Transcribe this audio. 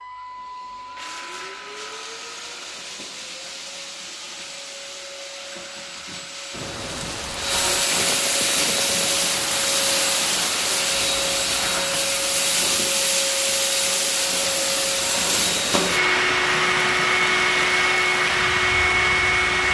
(no speech)